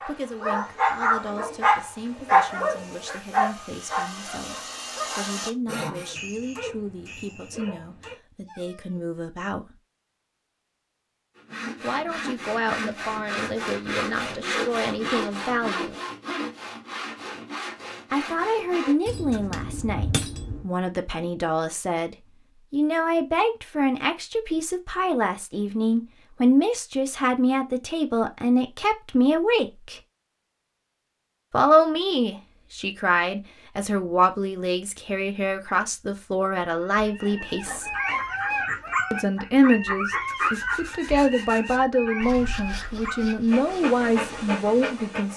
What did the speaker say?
Quick as a wink, all the dolls took the same positions in which they had been placed by themselves, for they did not wish really truly people to know that they could move about. Why don't you go out in the barn and live where you would not destroy anything of value? I thought I heard nibbling last night, one of the penny dolls said. You know, I begged for an extra piece of pie last evening when Mistress had me at the table and it kept me awake. Follow me, she cried, as her wobbly legs carried her across the floor at a lively pace. And images is put together by bodily motions which in no wise involve the